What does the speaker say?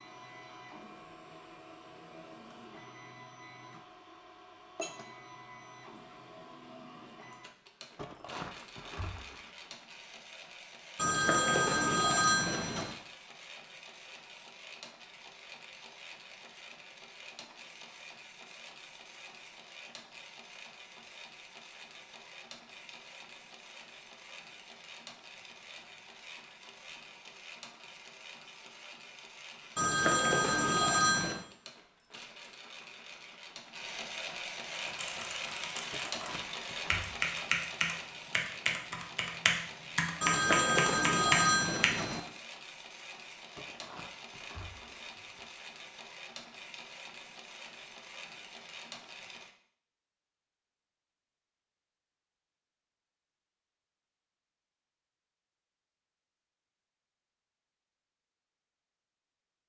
(no speech)